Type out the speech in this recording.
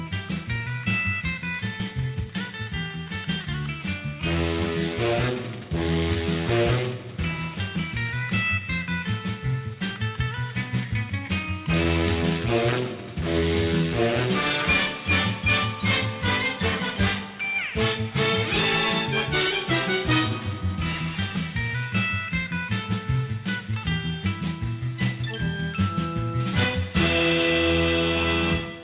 (no speech)